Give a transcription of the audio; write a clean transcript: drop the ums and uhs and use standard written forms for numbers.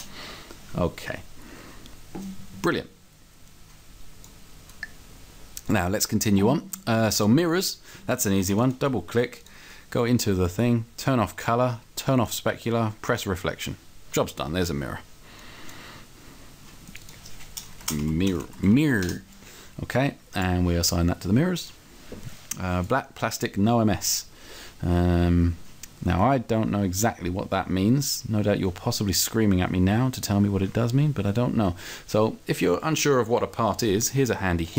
Okay. Brilliant. Now let's continue on. So mirrors, that's an easy one. Double click, go into the thing, turn off color, turn off specular, press reflection. Job's done. There's a mirror. Mirror. Okay, and we assign that to the mirrors. Black plastic, no MS. Now I don't know exactly what that means. No doubt you're possibly screaming at me now to tell me what it does mean, but I don't know. So if you're unsure of what a part is, here's a handy hint.